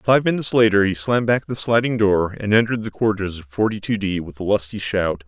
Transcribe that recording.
5 minutes later, he slammed back the sliding door and entered the quarters of 42D with a lusty shout.